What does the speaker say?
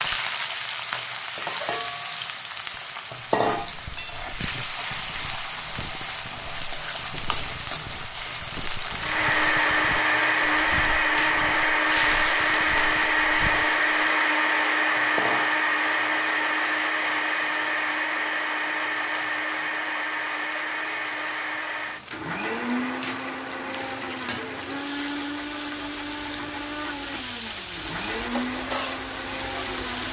(no speech)